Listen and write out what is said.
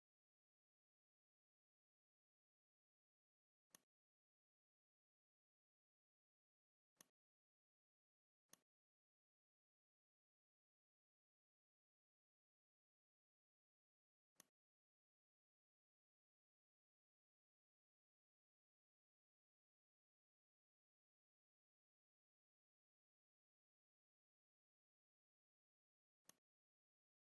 (no speech)